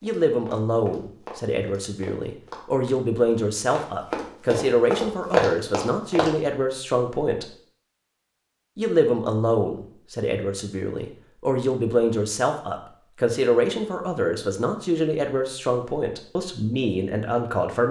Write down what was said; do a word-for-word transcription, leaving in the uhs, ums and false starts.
"You leave him alone," said Edward severely, "or you'll be blowing yourself up." Consideration for others was not usually Edward's strong point. "You leave him alone," said Edward severely, "or you'll be blowing yourself up." Consideration for others was not usually Edward's strong point. Most mean and uncalled for